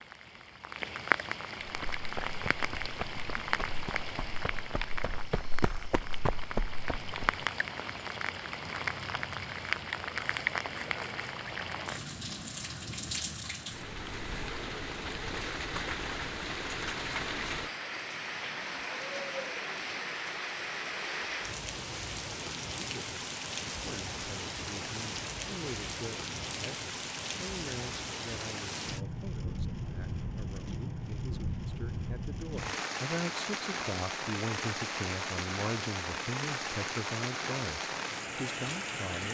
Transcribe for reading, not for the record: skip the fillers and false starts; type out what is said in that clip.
About 6 o'clock, we went into camp on the margin of a famous petrified forest. His godfather